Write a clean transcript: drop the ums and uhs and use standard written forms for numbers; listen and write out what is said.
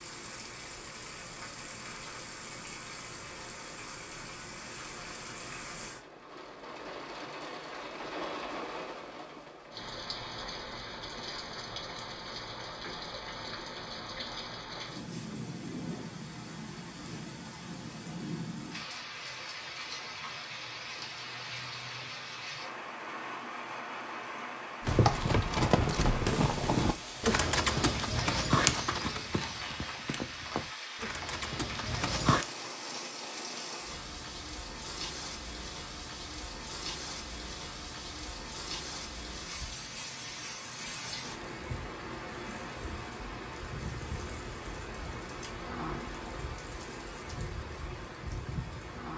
(no speech)